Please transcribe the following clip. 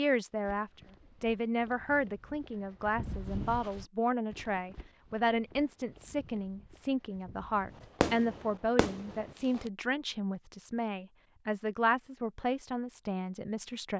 years thereafter David never heard the clinking of glasses and bottles borne on a tray without an instant sickening sinking of the heart, and the foreboding that seemed to drench him with dismay as the glasses were placed on the stands at Mr.